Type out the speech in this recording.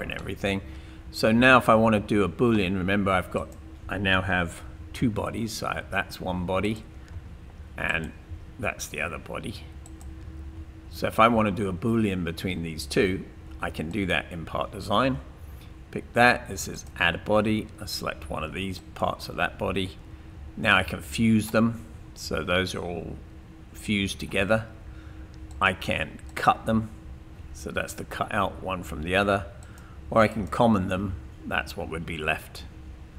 and everything. So now if I want to do a Boolean, remember I now have two bodies, so that's one body and that's the other body. So if I want to do a Boolean between these two, I can do that in part design. Pick that, it says add a body, I select one of these parts of that body. Now I can fuse them, so those are all fused together. I can cut them, so that's the cut out one from the other, or I can common them, that's what would be left.